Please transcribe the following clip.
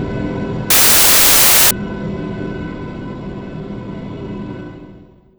(no speech)